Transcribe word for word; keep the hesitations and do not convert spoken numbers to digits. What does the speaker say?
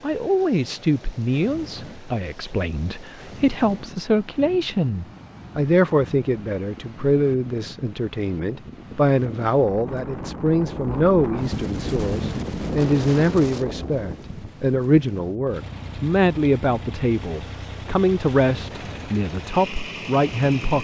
I always stupid meals, I explained. It helps the circulation. I therefore think it better to prelude this entertainment by an avowal that it springs from no Eastern source and is in every respect an original work. Madly about the table, coming to rest near the top right-hand pocket